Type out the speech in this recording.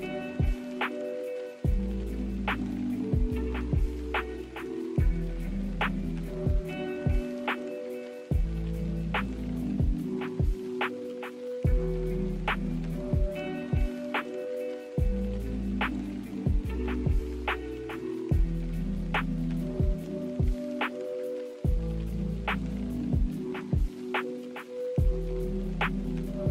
(no speech)